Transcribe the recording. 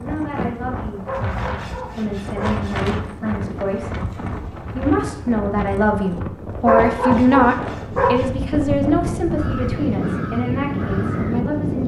Know that I love you, Horace said in a weak, friend's voice. You must know that I love you, or if you do not, it is because there is no sympathy between us, and in that case, my love is